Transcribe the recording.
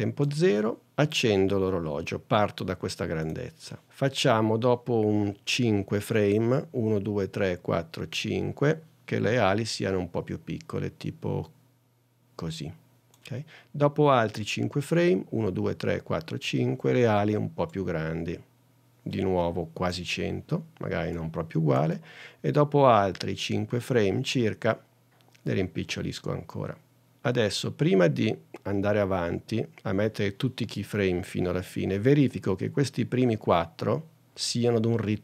tempo 0, accendo l'orologio, parto da questa grandezza. Facciamo dopo un 5 frame, 1, 2, 3, 4, 5, che le ali siano un po' più piccole, tipo così. Okay? Dopo altri 5 frame, 1, 2, 3, 4, 5, le ali un po' più grandi. Di nuovo quasi 100, magari non proprio uguale, e dopo altri 5 frame circa le rimpicciolisco ancora. Adesso, prima di andare avanti a mettere tutti i keyframe fino alla fine, verifico che questi primi 4 siano ad un ritmo